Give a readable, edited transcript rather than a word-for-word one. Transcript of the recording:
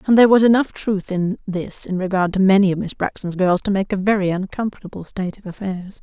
And there was enough truth in this in regard to many of Miss Braxton's girls to make a very uncomfortable state of affairs.